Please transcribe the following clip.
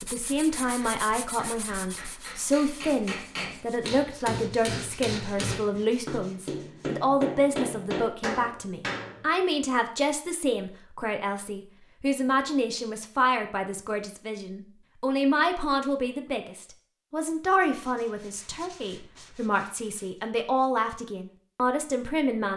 At the same time, my eye caught my hand, so thin that it looked like a dirty skin purse full of loose bones, and all the business of the book came back to me. "I mean to have just the same," cried Elsie, whose imagination was fired by this gorgeous vision. "Only my pond will be the biggest." "Wasn't Dorry funny with his turkey?" remarked Cece, and they all laughed again. Modest and prim in manner,